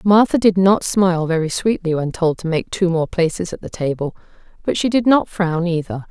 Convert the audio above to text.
Martha did not smile very sweetly when told to make 2 more places at the table, but she did not frown either.